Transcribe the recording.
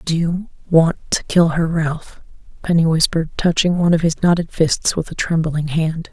"Do you want to kill her, Ralph?" Penny whispered, touching one of his knotted fists with a trembling hand.